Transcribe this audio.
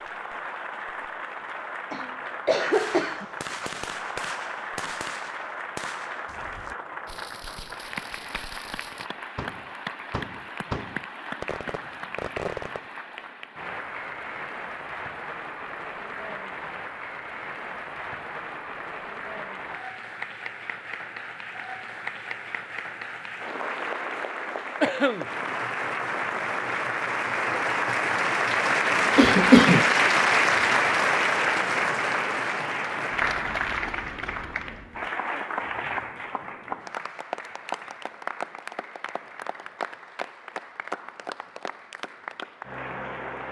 (no speech)